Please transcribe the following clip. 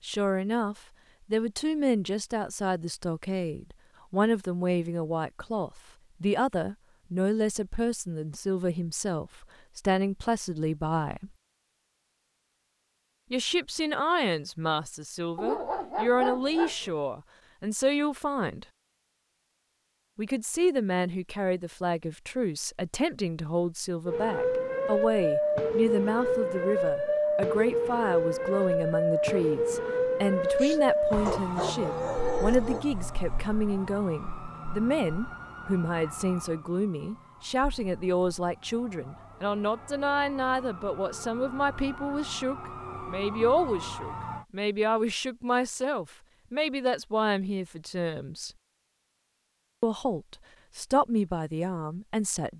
Sure enough, there were 2 men just outside the stockade, one of them waving a white cloth, the other, no less a person than Silver himself, standing placidly by. "Your ship's in irons, Master Silver. You're on a lee shore, and so you'll find." We could see the man who carried the flag of truce attempting to hold Silver back. Away, near the mouth of the river, a great fire was glowing among the trees, and between that point and the ship, one of the gigs kept coming and going. The men, whom I had seen so gloomy, shouting at the oars like children. "And I'll not deny neither but what some of my people was shook. Maybe all was shook. Maybe I was shook myself. Maybe that's why I'm here for terms." A halt, stopped me by the arm, and sat